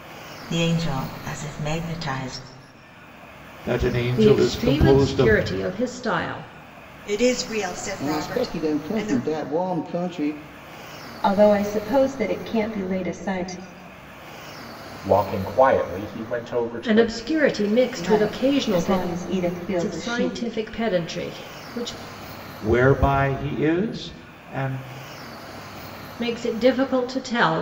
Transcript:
The angel, as if magnetized. That an angel is composed of... The extreme obscurity of his style. It is real, said Robert. I expect you didn't come from that warm country. Although I suppose that it can't be laid aside. Walking quietly, he went over to... An obscurity mixed with occasional bits of scientific pedantry, which... Whereby he is, and... makes it difficult to tell